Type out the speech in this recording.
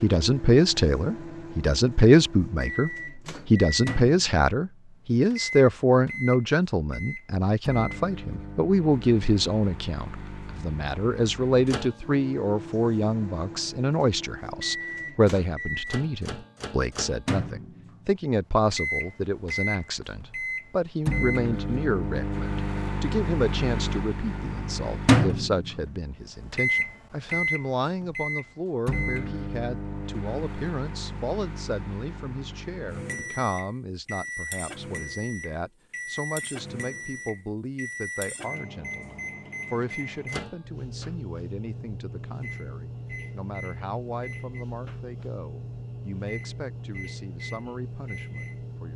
He doesn't pay his tailor. He doesn't pay his bootmaker. He doesn't pay his hatter. He is, therefore, no gentleman, and I cannot fight him. But we will give his own account of the matter as related to 3 or 4 young bucks in an oyster house, where they happened to meet him. Blake said nothing, thinking it possible that it was an accident. But he remained near Redmond, to give him a chance to repeat the insult, if such had been his intention. I found him lying upon the floor, where he had, to all appearance, fallen suddenly from his chair. The calm is not perhaps what is aimed at, so much as to make people believe that they are gentlemen. For if you should happen to insinuate anything to the contrary, no matter how wide from the mark they go, you may expect to receive summary punishment